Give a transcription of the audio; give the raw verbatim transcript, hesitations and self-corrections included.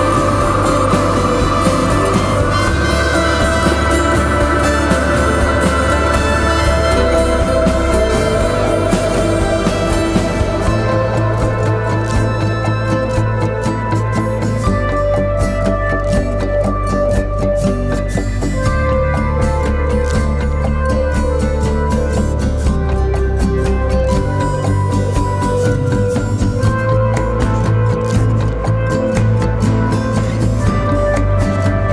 (no speech)